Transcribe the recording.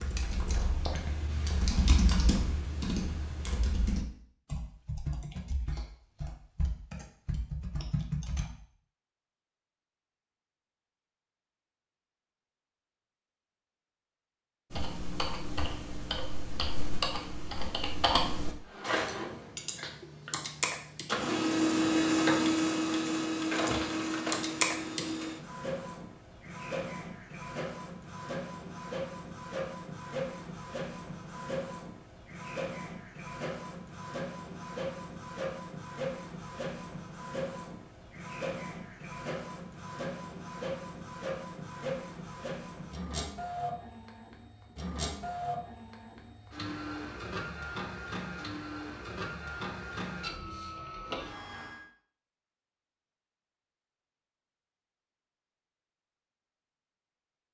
(no speech)